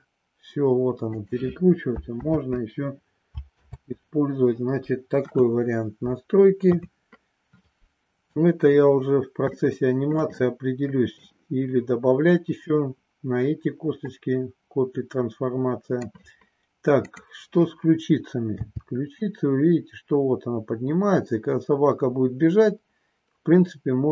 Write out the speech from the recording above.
Все, вот оно, перекручивается. Можно еще использовать, значит, такой вариант настройки. Это я уже в процессе анимации определюсь. Или добавлять еще на эти косточки копии трансформация. Так, что с ключицами? Ключицы, вы видите, что вот она поднимается. И когда собака будет бежать, в принципе, можно